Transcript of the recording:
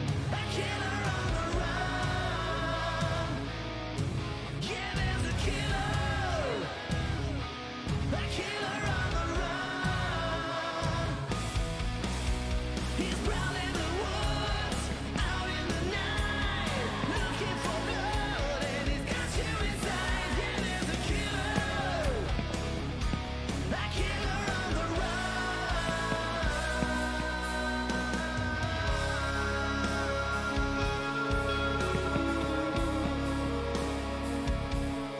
(no speech)